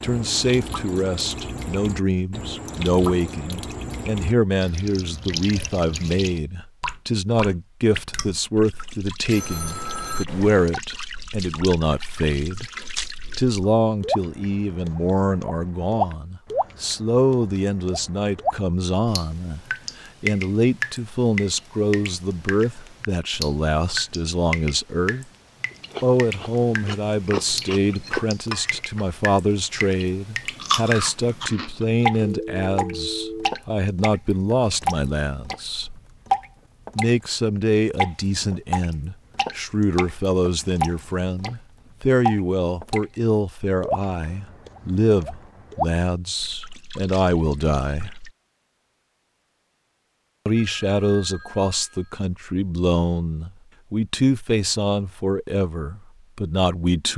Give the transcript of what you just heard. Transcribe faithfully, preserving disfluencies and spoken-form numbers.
Turn safe to rest, no dreams, no waking. And here, man, here's the wreath I've made. 'Tis not a gift that's worth the taking, but wear it, and it will not fade. 'Tis long till eve and morn are gone. Slow the endless night comes on, and late to fullness grows the birth that shall last as long as earth. Oh, at home had I but stayed, prenticed to my father's trade, had I stuck to plane and adze, I had not been lost, my lads. Make some day a decent end, shrewder fellows than your friend. Fare you well, for ill fare I. Live, lads, and I will die. Three shadows across the country blown, we two face on forever, but not we two.